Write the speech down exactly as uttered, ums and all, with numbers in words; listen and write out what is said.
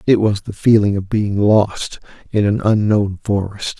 It was the feeling of being lost in an unknown forest.